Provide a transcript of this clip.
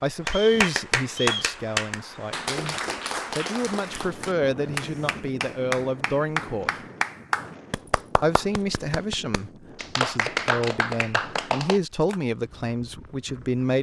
I suppose, he said, scowling slightly, that you would much prefer that he should not be the Earl of Dorincourt. I've seen Mr. Havisham, Mrs. Errol began, and he has told me of the claims which have been made